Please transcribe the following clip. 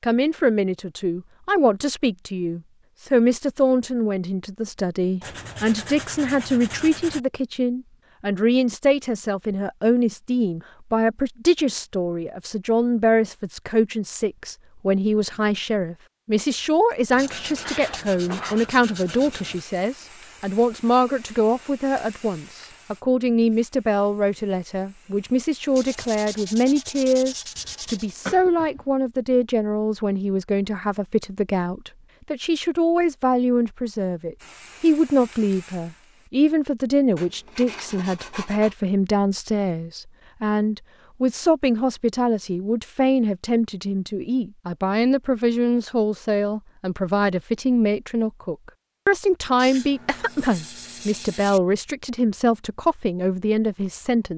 Come in for a minute or two. I want to speak to you." So Mr. Thornton went into the study, and Dixon had to retreat into the kitchen and reinstate herself in her own esteem by a prodigious story of Sir John Beresford's coach and six when he was High Sheriff. "Mrs. Shaw is anxious to get home on account of her daughter, she says, and wants Margaret to go off with her at once." Accordingly, Mr. Bell wrote a letter, which Mrs. Shaw declared with many tears to be so like one of the dear generals when he was going to have a fit of the gout, that she should always value and preserve it. He would not leave her, even for the dinner which Dixon had prepared for him downstairs, and, with sobbing hospitality, would fain have tempted him to eat. "I buy in the provisions wholesale, and provide a fitting matron or cook. Interesting time be..." Mr. Bell restricted himself to coughing over the end of his sentence